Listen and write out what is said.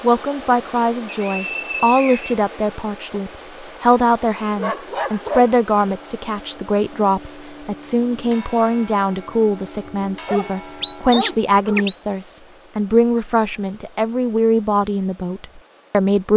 welcomed by cries of joy, all lifted up their parched lips, held out their hands, and spread their garments to catch the great drops that soon came pouring down to cool the sick man's fever, quench the agony of thirst, and bring refreshment to every weary body in the boat.